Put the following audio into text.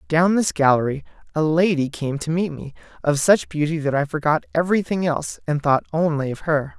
Down this gallery, a lady came to meet me, of such beauty that I forgot everything else and thought only of her.